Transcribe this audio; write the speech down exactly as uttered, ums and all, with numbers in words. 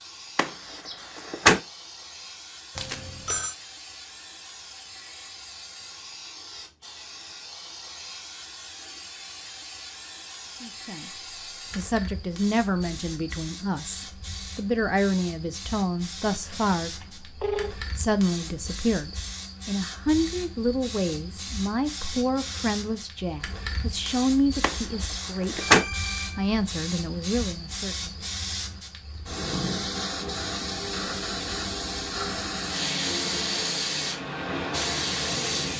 Okay. The subject is never mentioned between us. The bitter irony of his tone thus far suddenly disappeared. In a hundred little ways, my poor friendless Jack has shown me that he is grateful. I answered, and it was really uncertain.